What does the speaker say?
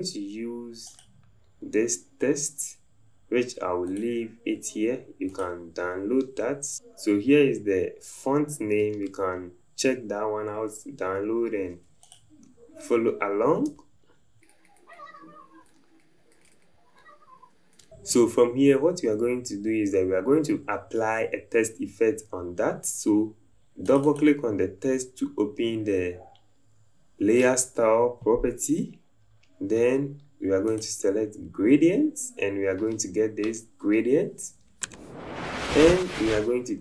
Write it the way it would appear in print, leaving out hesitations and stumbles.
to use this test, which I will leave it here. You can download that. So here is the font name. You can check that one out, download and follow along. So from here, what we are going to do is that we are going to apply a text effect on that. So double click on the text to open the layer style property. Then we are going to select gradients and we are going to get this gradient, and we are going to